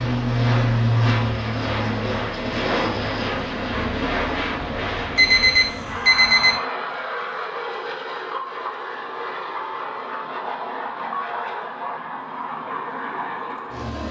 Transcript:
(no speech)